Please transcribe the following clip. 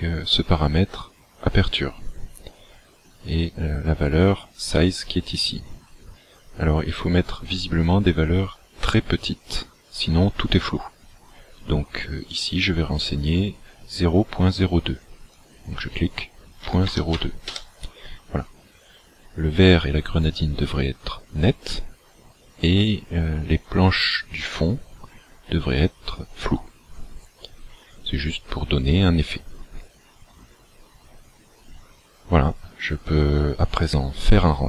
ce paramètre aperture et la valeur size qui est ici. Alors il faut mettre visiblement des valeurs très petites, sinon tout est flou. Donc ici je vais renseigner 0.02. Donc je clique 0.02. Voilà. Le vert et la grenadine devraient être nets et les planches du fond devraient être floues. C'est juste pour donner un effet. Voilà, je peux à présent faire un rendu.